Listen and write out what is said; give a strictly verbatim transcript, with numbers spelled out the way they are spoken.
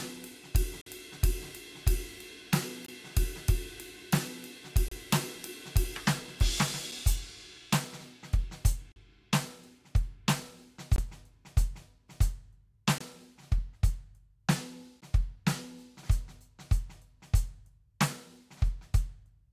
(no speech)